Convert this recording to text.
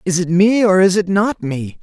Is it me or is it not me?